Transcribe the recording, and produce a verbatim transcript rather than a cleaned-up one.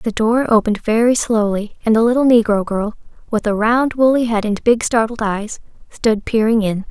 The door opened very slowly, and a little Negro girl, with a round woolly head and big startled eyes, stood peering in.